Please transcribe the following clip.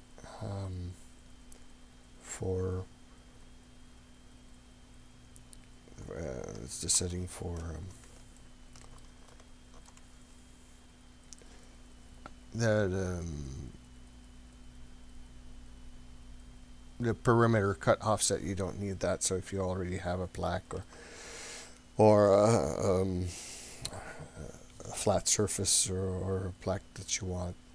for it's the setting for the perimeter cut offset. You don't need that. So if you already have a black or a flat surface or black that you want